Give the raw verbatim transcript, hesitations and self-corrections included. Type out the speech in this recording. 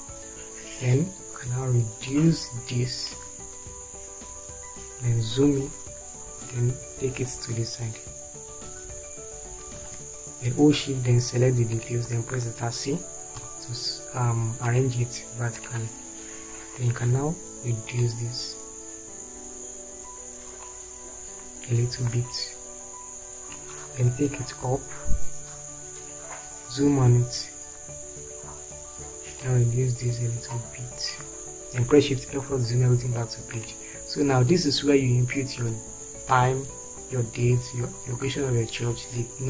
Then I can now reduce this and zoom in, then take it to this side. Then hold shift, then select the details, then press the tab C to um, arrange it vertically. Then you can now reduce this a little bit, then take it up, zoom on it, and reduce this a little bit, and press shift F four to zoom everything back to page. So now this is where you input your time, your date, your location of your church, the